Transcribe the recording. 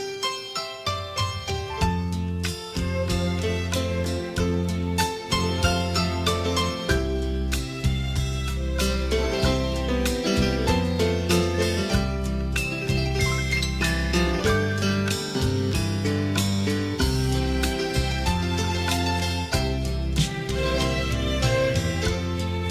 (no speech)